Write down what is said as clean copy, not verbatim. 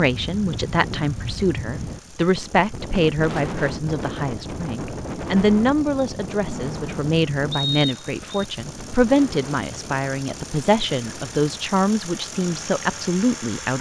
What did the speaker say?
admiration which at that time pursued her, the respect paid her by persons of the highest rank, and the numberless addresses which were made her by men of great fortune, prevented my aspiring at the possession of those charms which seemed so absolutely out